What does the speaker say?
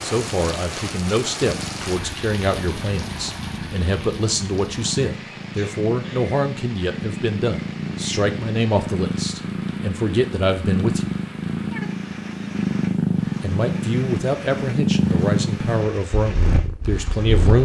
So far, I've taken no step towards carrying out your plans, and have but listened to what you said. Therefore, no harm can yet have been done. Strike my name off the list, and forget that I've been with you, and might view without apprehension the rising power of Rome. There's plenty of room